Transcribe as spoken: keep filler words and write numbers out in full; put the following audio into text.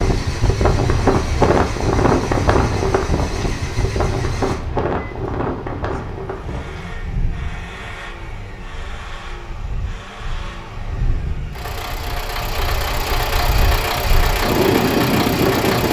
(no speech)